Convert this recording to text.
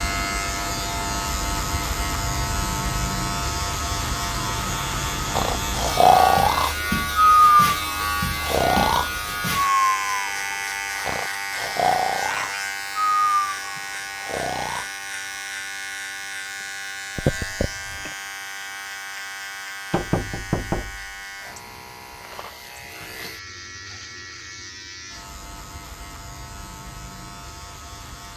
(no speech)